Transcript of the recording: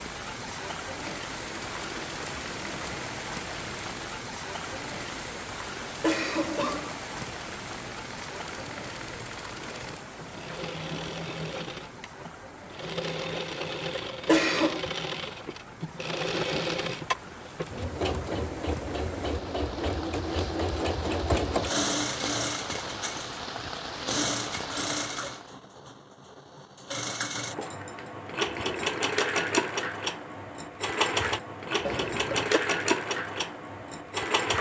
(no speech)